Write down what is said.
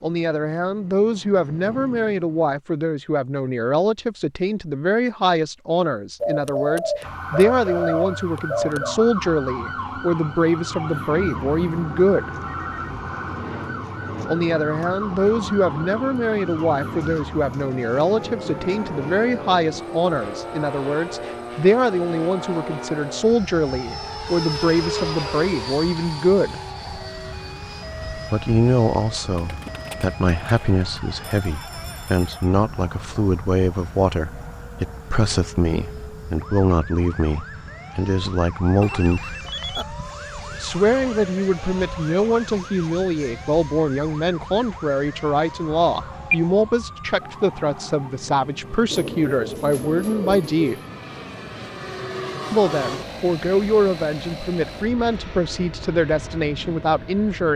On the other hand, those who have never married a wife or those who have no near relatives attain to the very highest honors. In other words, they are the only ones who were considered soldierly, or the bravest of the brave, or even good. On the other hand, those who have never married a wife or those who have no near relatives attain to the very highest honors. In other words, they are the only ones who were considered soldierly, or the bravest of the brave, or even good. But you know also that my happiness is heavy, and not like a fluid wave of water. It presseth me, and will not leave me, and is like molten... Swearing that he would permit no one to humiliate well-born young men contrary to right and law, Eumolpus checked the threats of the savage persecutors by word and by deed. Well then, forego your revenge and permit free men to proceed to their destination without injury.